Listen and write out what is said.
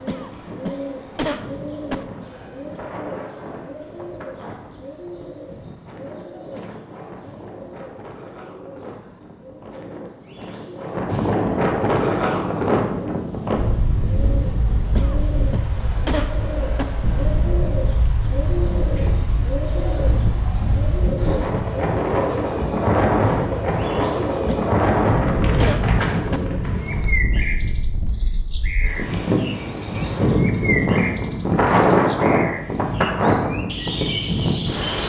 (no speech)